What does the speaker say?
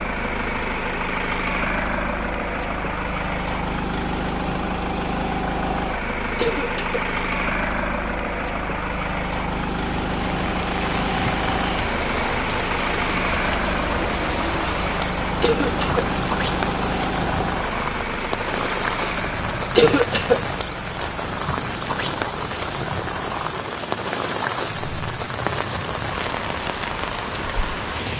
(no speech)